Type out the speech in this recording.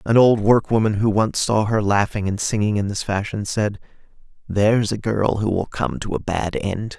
An old workwoman who once saw her laughing and singing in this fashion said, "There's a girl who will come to a bad end."